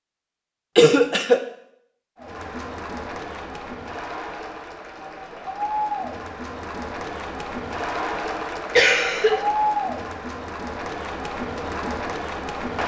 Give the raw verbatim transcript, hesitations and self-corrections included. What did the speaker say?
(no speech)